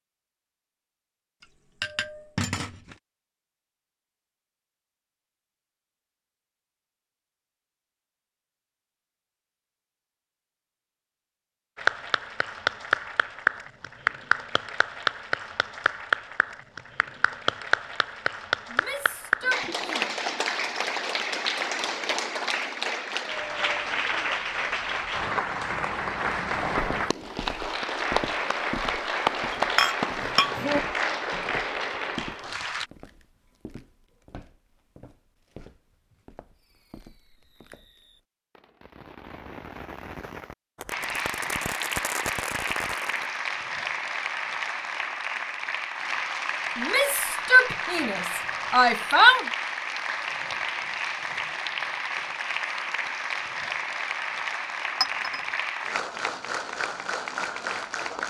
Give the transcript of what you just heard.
Mr. Penis, I found...